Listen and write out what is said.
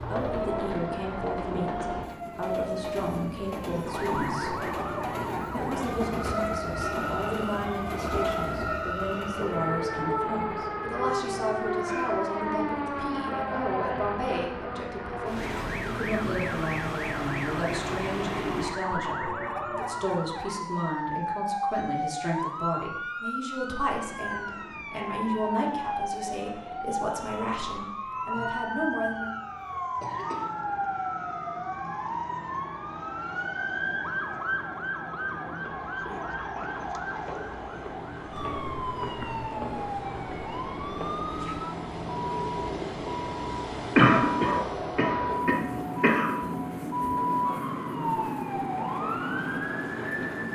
Out of the evil came forth meat, out of the strong came forth sweetness. That was the visible synthesis of all the divine manifestations, the winds, the waters, and the flames. The last you saw of her just now was on the deck of the P and O at Bombay, objected Puffin. You could not live long without strange astrology that stole his peace of mind and consequently his strength of body. My usual twice and my usual nightcap, as you say, is what's my ration, and I've had no more than...